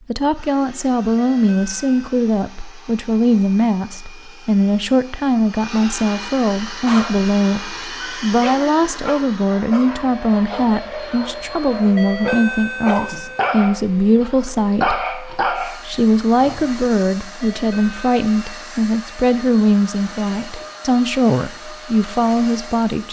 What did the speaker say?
The top-gallant sail below me was soon clewed up, which relieved the mast, and in a short time I got my sail furled and went below. But I lost overboard a new tarpaulin hat, which troubled me more than anything else. It was a beautiful sight. She was like a bird which had been frightened and had spread her wings in flight. On shore, you follow his body